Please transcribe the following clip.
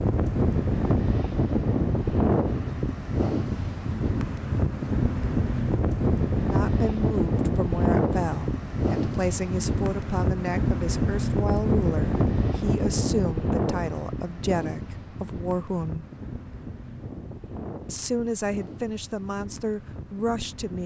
not been moved from where it fell, and placing his foot upon the neck of his erstwhile ruler, he assumed the title of Jeddak of Warhoon. As soon as I had finished the monster rushed to me